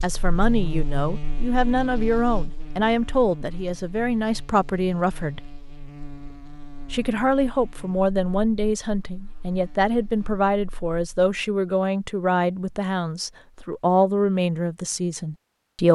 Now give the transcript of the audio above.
As for money, you know, you have none of your own, and I am told that he has a very nice property in Rufford." She could hardly hope for more than one day's hunting, and yet that had been provided for as though she were going to ride with the hounds through all the remainder of the season.